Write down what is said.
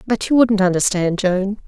But you wouldn't understand, Joan.